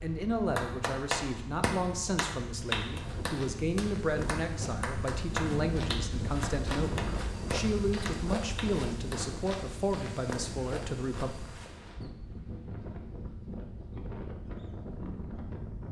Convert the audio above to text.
And in a letter which I received not long since from this lady, who was gaining the bread of an exile by teaching languages in Constantinople, she alludes with much feeling to the support afforded by Miss Fuller to the Republic.